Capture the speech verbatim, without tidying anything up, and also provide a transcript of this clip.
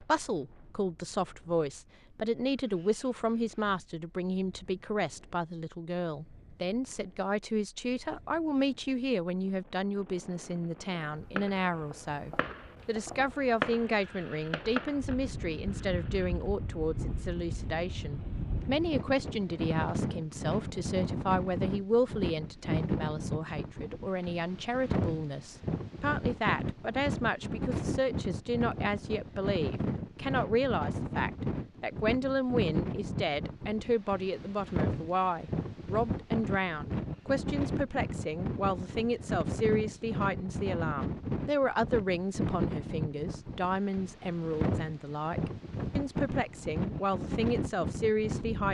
Bustle, called the soft voice, but it needed a whistle from his master to bring him to be caressed by the little girl. Then, said Guy to his tutor, I will meet you here when you have done your business in the town, in an hour or so. The discovery of the engagement ring deepens a mystery instead of doing aught towards its elucidation. Many a question did he ask himself to certify whether he wilfully entertained malice or hatred, or any uncharitableness. Partly that, but as much because the searchers do not as yet believe, cannot realise the fact, that Gwendolen Wynne is dead and her body at the bottom of the Wye, robbed and drowned. Questions perplexing, while the thing itself seriously heightens the alarm. There were other rings upon her fingers, diamonds, emeralds, and the like. Questions perplexing, while the thing itself seriously heightens